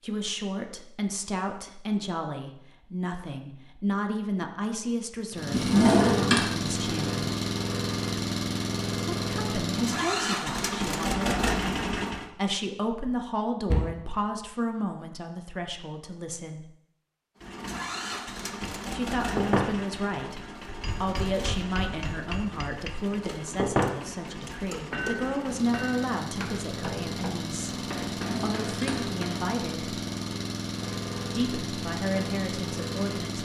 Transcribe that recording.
She was short and stout and jolly. Nothing, not even the iciest reserve, ever his chamber. What company has Josie got? She wondered, as she opened the hall door and paused for a moment on the threshold to listen. She thought her husband was right, albeit she might in her own heart deplore the necessity of such a decree. The girl was never allowed to visit her aunt and niece, although frequently invited, deepened by her inheritance of ordinance